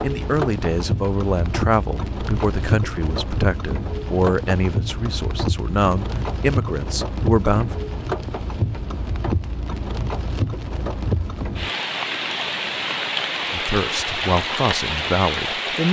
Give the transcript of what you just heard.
In the early days of overland travel, before the country was protected or any of its resources were known, immigrants who were bound for thirst while crossing the valley